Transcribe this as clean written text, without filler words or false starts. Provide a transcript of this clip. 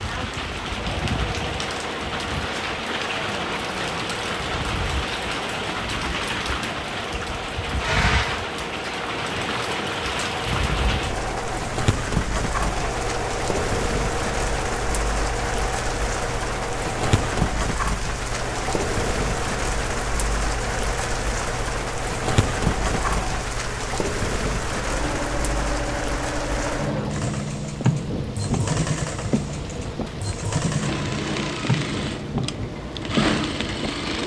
(no speech)